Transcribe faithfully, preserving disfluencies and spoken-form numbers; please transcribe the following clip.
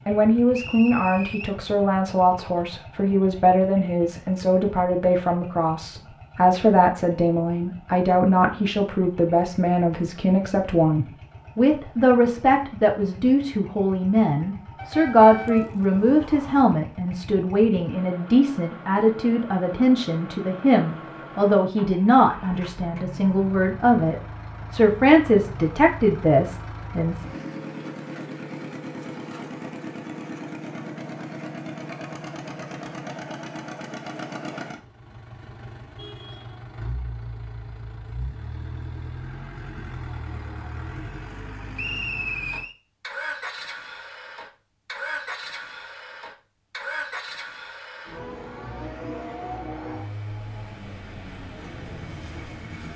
And when he was clean armed, he took Sir Launcelot's horse, for he was better than his, and so departed they from the cross. As for that, said Dame Elaine, I doubt not he shall prove the best man of his kin except one. With the respect that was due to holy men, Sir Godfrey removed his helmet and stood waiting in a decent attitude of attention to the hymn, although he did not understand a single word of it. Sir Francis detected this, and